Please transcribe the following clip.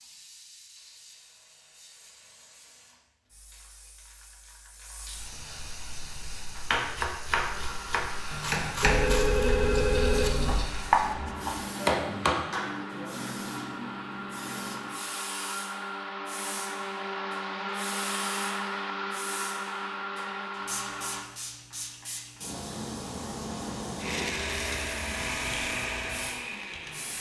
(no speech)